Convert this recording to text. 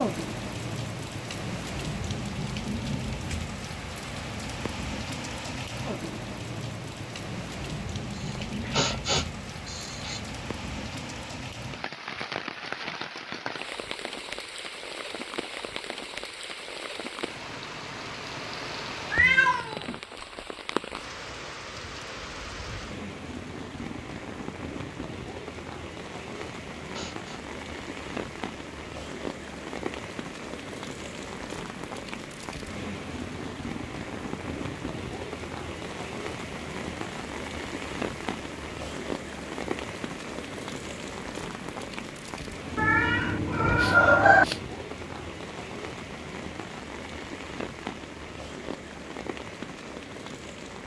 (no speech)